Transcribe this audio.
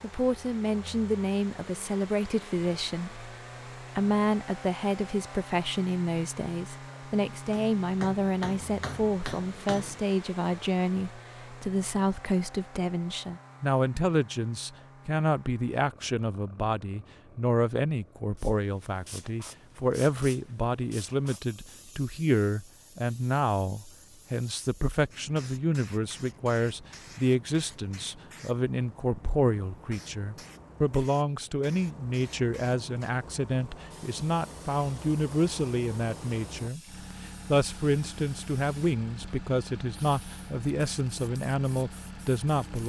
The porter mentioned the name of a celebrated physician, a man at the head of his profession in those days. The next day my mother and I set forth on the first stage of our journey to the south coast of Devonshire. Now intelligence cannot be the action of a body, nor of any corporeal faculty, for every body is limited to here and now. Hence the perfection of the universe requires the existence of an incorporeal creature. What belongs to any nature as an accident is not found universally in that nature. Thus, for instance, to have wings, because it is not of the essence of an animal, does not belong